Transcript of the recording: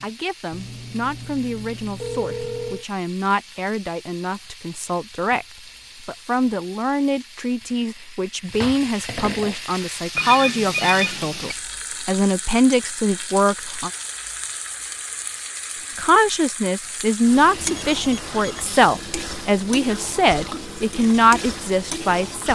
I give them not from the original source, which I am not erudite enough to consult direct, but from the learned treatise which Bain has published on the psychology of Aristotle, as an appendix to his work on consciousness is not sufficient for itself. As we have said, it cannot exist by itself.